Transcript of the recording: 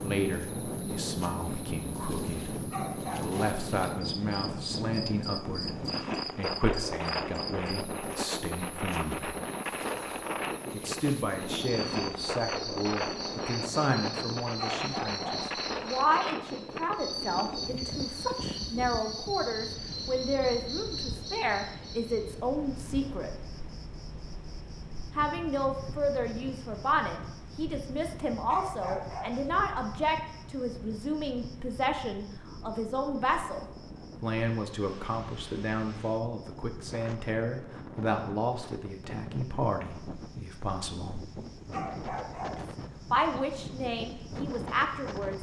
Later, his smile became crooked, the left side of his mouth slanting upward, and quicksand got ready to sting for me. It stood by a shed full of sacked wool, a consignment from one of the sheep ranches. Why it should crowd itself into such narrow quarters when there is room to spare is its own secret. Having no further use for Bonnet, he dismissed him also and did not object to his resuming possession of his own vessel. The plan was to accomplish the downfall of the Quicksand Terror without loss to the attacking party, if possible. By which name he was afterwards